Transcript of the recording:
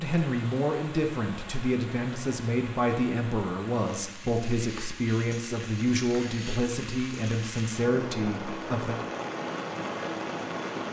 Henry more indifferent to the advances made by the emperor was both his experience of the usual duplicity and insincerity of the